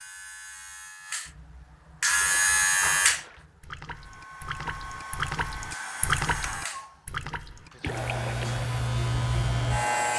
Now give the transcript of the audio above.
(no speech)